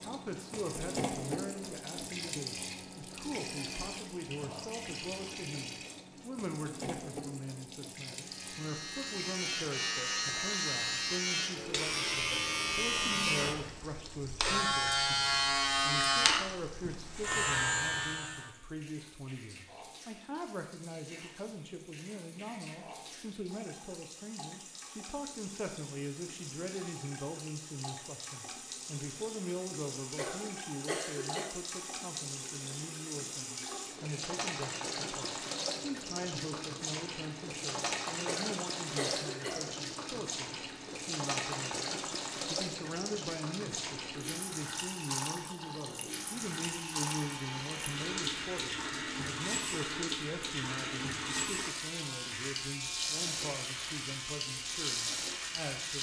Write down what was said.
Alfred's suicide was the marrying to ask him to do. With cruelty possibly to herself as well as to him. Women were different from men in such matters. When her foot was on the carriage step, she turned round, bringing to the right hand. Philip's hair was brushed to his ankle, and his hair color appeared thicker than it had been for the previous 20 years. I have recognized that the cousinship was merely nominal, since we met as total strangers. She talked incessantly as if she dreaded his indulgence in reflection, and before the meal was over, both he and she wished they had not put such confidence in their new view of things, and had taken breakfast apart. These kind hostess now returned from church, and there was no more intimate conversation. Philip she was not to be surrounded by a mist which prevented his seeing the emotions of others. He immediately moved in the more commodious quarters, and was much to escape the espionage of his suspicious landlady who had been one cause of his unpleasant experience, as to